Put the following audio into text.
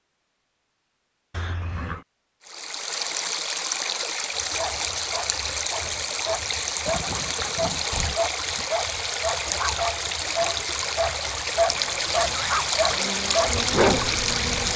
(no speech)